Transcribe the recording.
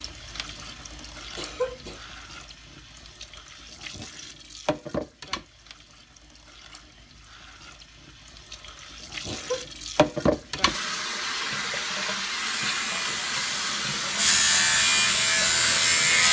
(no speech)